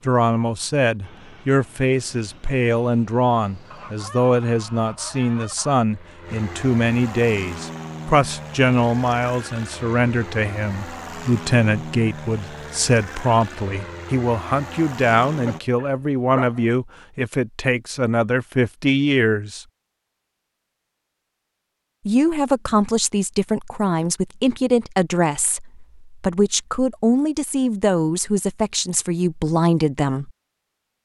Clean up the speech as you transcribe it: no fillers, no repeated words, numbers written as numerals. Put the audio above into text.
Geronimo said, "Your face is pale and drawn, as though it has not seen the sun in too many days. Trust General Miles and surrender to him," Lieutenant Gatewood said promptly. "He will hunt you down and kill every one of you if it takes another 50 years. You have accomplished these different crimes with impudent address, but which could only deceive those whose affections for you blinded them.